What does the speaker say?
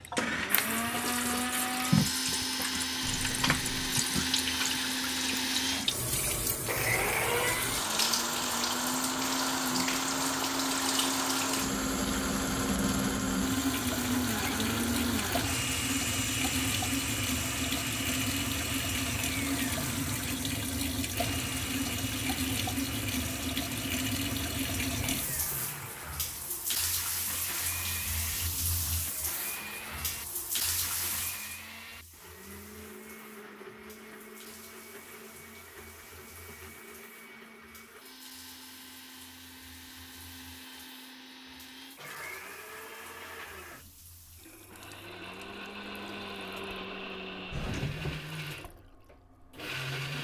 (no speech)